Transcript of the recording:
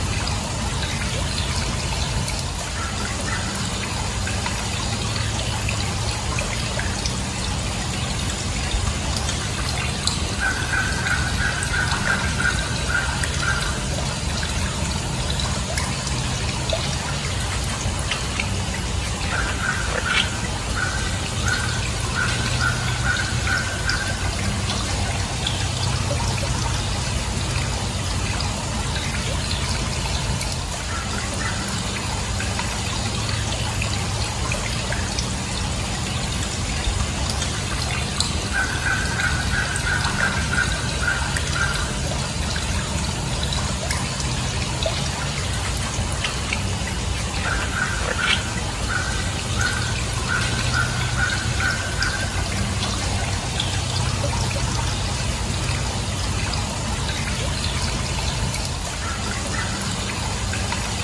(no speech)